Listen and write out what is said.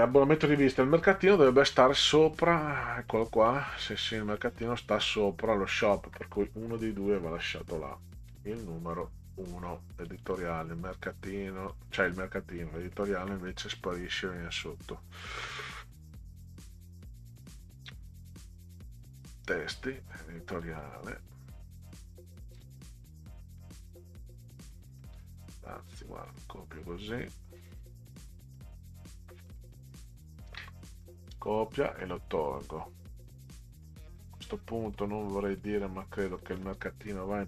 Abbonamento riviste, il mercatino dovrebbe stare sopra, eccolo qua, sì, il mercatino sta sopra lo shop, per cui uno dei due va lasciato là. Il numero 1, editoriale, il mercatino, cioè il mercatino, l'editoriale invece sparisce e viene sotto. Testi, editoriale. Anzi, guarda, copio così. Copia e lo tolgo. A questo punto non vorrei dire, ma credo che il mercatino va in